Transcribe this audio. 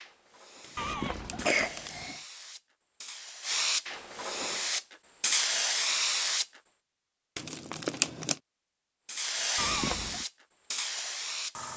(no speech)